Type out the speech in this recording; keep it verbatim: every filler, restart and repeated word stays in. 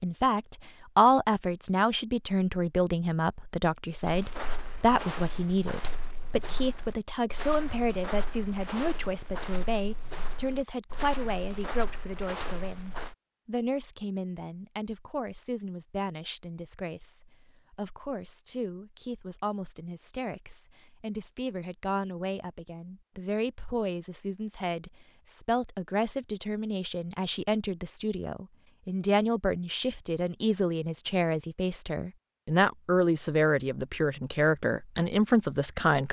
In fact, all efforts now should be turned toward building him up, the doctor said. That was what he needed. But Keith, with a tug so imperative that Susan had no choice but to obey, turned his head quite away as he groped for the door to go in. The nurse came in then, and of course Susan was banished in disgrace. Of course, too, Keith was almost in hysterics, and his fever had gone away up again. The very poise of Susan's head spelt aggressive determination as she entered the studio, and Daniel Burton shifted uneasily in his chair as he faced her. In that early severity of the Puritan character, an inference of this kind